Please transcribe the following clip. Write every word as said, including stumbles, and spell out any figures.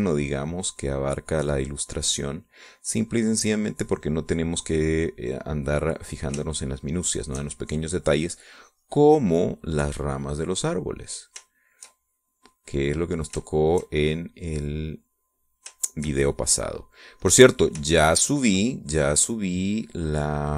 no digamos que abarca la ilustración, simple y sencillamente porque no tenemos que andar fijándonos en las minucias, ¿no? En los pequeños detalles, como las ramas de los árboles, que es lo que nos tocó en el video pasado. Por cierto, ya subí, ya subí la